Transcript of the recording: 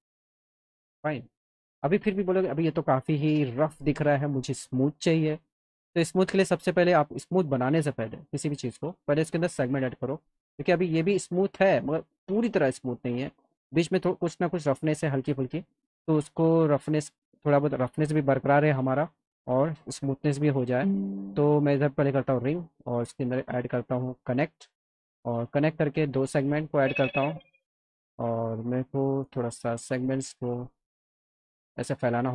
Fine. अभी फिर भी बोलोगे अभी ये तो काफ़ी ही रफ दिख रहा है, मुझे स्मूथ चाहिए। तो स्मूथ के लिए सबसे पहले आप स्मूथ बनाने से पहले किसी भी चीज़ को पहले इसके अंदर सेगमेंट ऐड करो, क्योंकि अभी ये भी स्मूथ है मगर पूरी तरह स्मूथ नहीं है, बीच में तो कुछ ना कुछ रफनेस है हल्की फुल्की। तो उसको रफनेस, थोड़ा बहुत रफनेस भी बरकरार है हमारा और स्मूथनेस भी हो जाए। तो मैं इधर पहले करता हूँ रिंग और इसके अंदर ऐड करता हूँ कनेक्ट, और कनेक्ट करके 2 सेगमेंट को ऐड करता हूँ। और मेरे को थोड़ा सा सेगमेंट्स को ऐसे फैलाना